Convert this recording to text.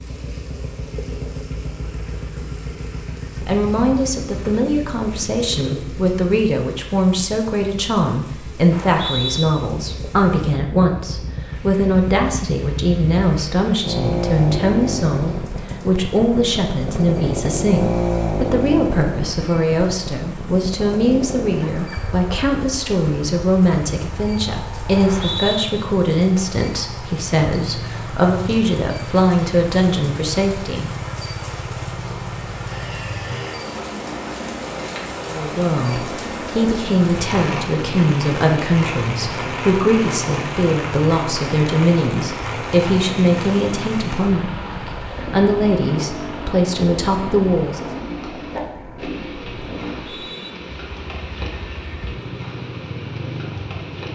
and remind us of the familiar conversation with the reader which formed so great a charm in Thackeray's novels. I began at once, with an audacity which even now astonishes me, to intone the song which all the shepherds in Iviza sing. But the real purpose of Ariosto was to amuse the reader by countless stories of romantic adventure. It is the first recorded instance, he says, of a fugitive flying to a dungeon for safety. Although he became a terror to the kings of other countries, who grievously feared the loss of their dominions if he should make any attempt upon them, and the ladies, placed on the top of the walls,